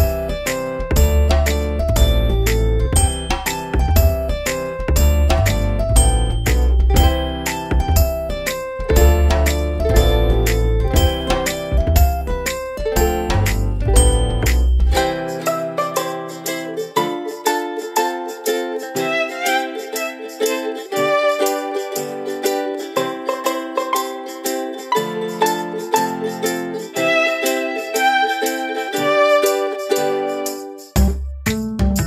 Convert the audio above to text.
(no speech)